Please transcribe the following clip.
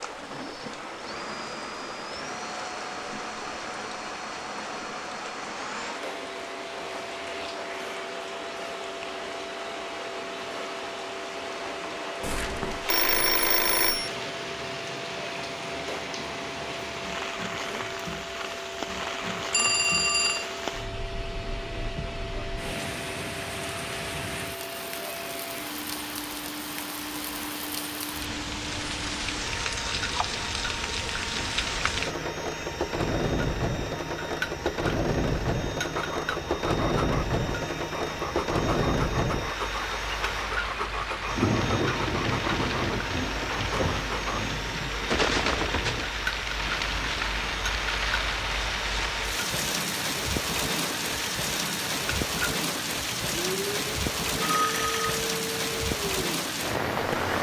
(no speech)